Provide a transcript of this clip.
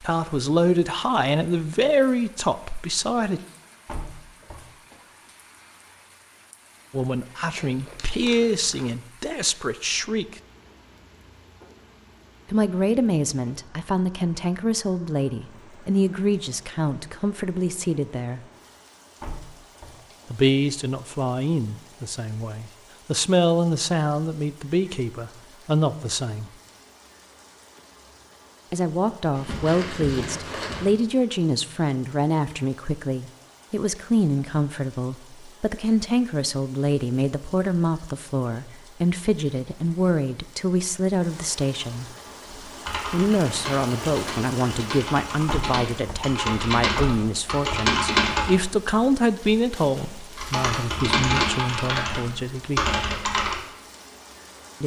cart was loaded high, and at the very top, beside a woman uttering piercing and desperate shriek. To my great amazement, I found the cantankerous old lady and the egregious Count comfortably seated there. The bees do not fly in the same way. The smell and the sound that meet the beekeeper are not the same. As I walked off, well pleased, Lady Georgina's friend ran after me quickly. It was clean and comfortable, but the cantankerous old lady made the porter mop the floor, and fidgeted and worried till we slid out of the station. The nurse are on the boat when I want to give my undivided attention to my own misfortunes. If the Count had been at home, Madame Kuzminichka went on apologetically,